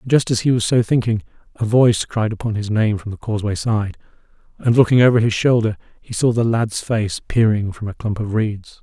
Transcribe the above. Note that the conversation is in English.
Just as he was so thinking, a voice cried upon his name from the causeway side, and looking over his shoulder, he saw the lad's face peering from a clump of reeds.